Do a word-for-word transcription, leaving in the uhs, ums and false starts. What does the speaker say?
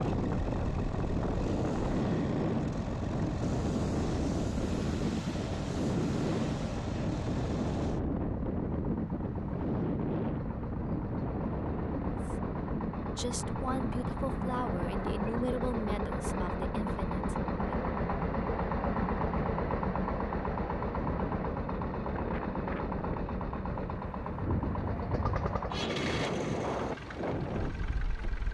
Just one beautiful flower in the innumerable meadows of the infinite.